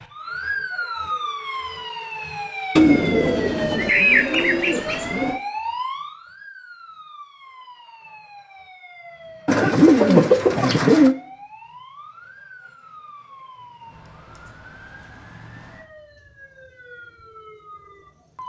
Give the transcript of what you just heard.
(no speech)